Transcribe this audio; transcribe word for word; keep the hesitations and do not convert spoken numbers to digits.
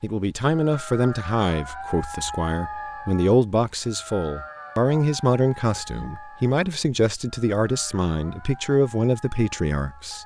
"It will be time enough for them to hive," quoth the squire, "when the old box is full." Barring his modern costume, he might have suggested to the artist's mind a picture of one of the patriarchs.